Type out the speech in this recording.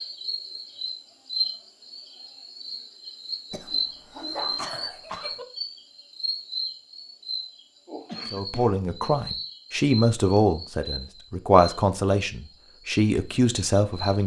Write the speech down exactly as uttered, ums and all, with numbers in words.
So appalling a crime. She most of all, said Ernest, requires consolation. She accused herself of having